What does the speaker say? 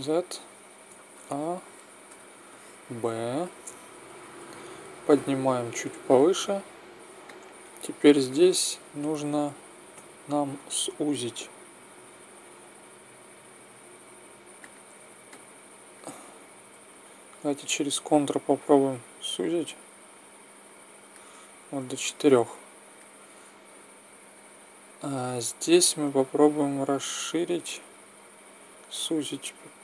Z, А, Б. Поднимаем чуть повыше. Теперь здесь нужно нам сузить. Давайте через Ctrl попробуем сузить. Вот до 4. А здесь мы попробуем расширить, сузить